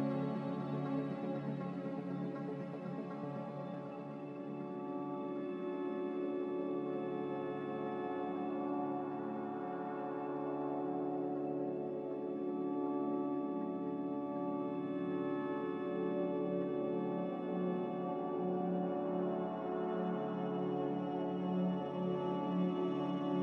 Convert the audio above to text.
(no speech)